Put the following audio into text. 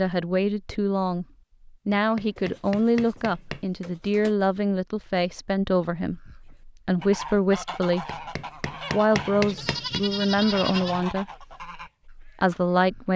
had waited too long. Now he could only look up into the dear loving little face bent over him, and whisper wistfully, "Wild Rose will remember Onawandah," as the light went